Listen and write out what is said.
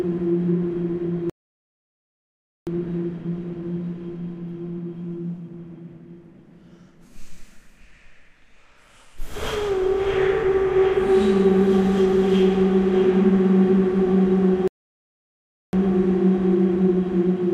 (no speech)